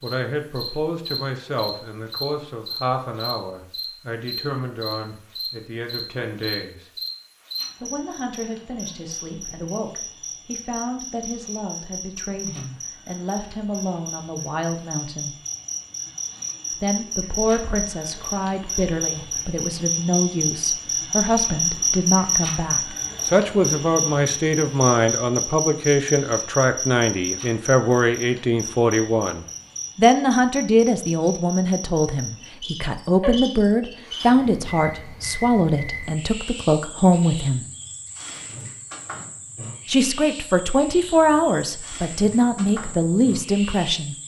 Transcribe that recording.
What I had proposed to myself in the course of half an hour, I determined on at the end of 10 days. But when the hunter had finished his sleep and awoke, he found that his love had betrayed him and left him alone on the wild mountain. Then the poor princess cried bitterly, but it was of no use. Her husband did not come back. Such was about my state of mind on the publication of Tract 90 in February 1841. Then the hunter did as the old woman had told him. He cut open the bird, found its heart, swallowed it, and took the cloak home with him. She scraped for 24 hours, but did not make the least impression.